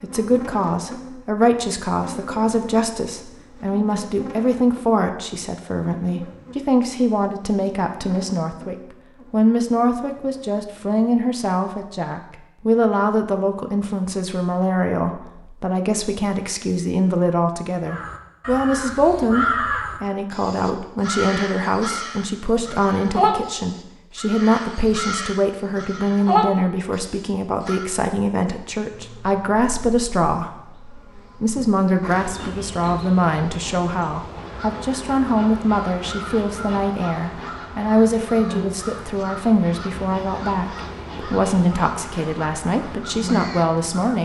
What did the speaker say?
It's a good cause, a righteous cause, the cause of justice, and we must do everything for it, she said fervently. She thinks he wanted to make up to Miss Northwick, when Miss Northwick was just flinging herself at Jack. We'll allow that the local influences were malarial, but I guess we can't excuse the invalid altogether. Well, Mrs. Bolton, Annie called out when she entered her house, and she pushed on into the kitchen. She had not the patience to wait for her to bring in the dinner before speaking about the exciting event at church. I grasp at a straw. Mrs. Munger grasped at the straw of the mind to show how. I've just run home with Mother, she feels the night air, and I was afraid you would slip through our fingers before I got back. Wasn't intoxicated last night, but she's not well this morning.